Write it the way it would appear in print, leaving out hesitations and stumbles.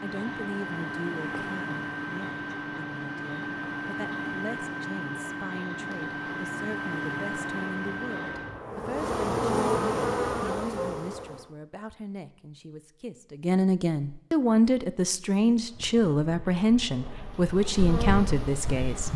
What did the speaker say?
I don't believe you do or can yet, Emily dear, but that Les Jane's spine trade is certainly the best tone in the world. The first thing that she knew, her mistress were about her neck, and she was kissed again and again. I wondered at the strange chill of apprehension with which she encountered this gaze.